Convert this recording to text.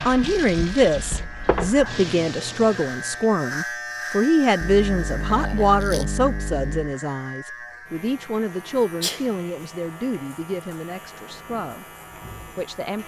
On hearing this, Zip began to struggle and squirm, for he had visions of hot water and soap suds in his eyes, with each one of the children feeling it was their duty to give him an extra scrub. Which the Emperor